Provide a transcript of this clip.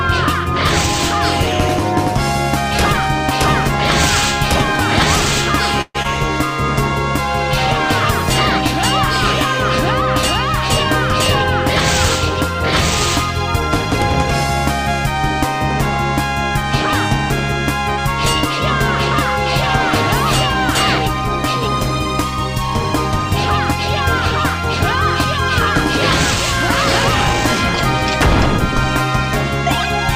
(no speech)